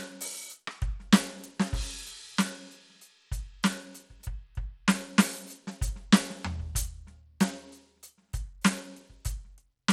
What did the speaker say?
(no speech)